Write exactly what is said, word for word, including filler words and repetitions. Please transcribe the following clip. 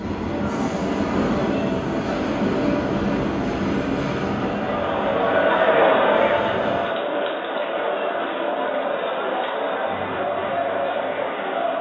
(no speech)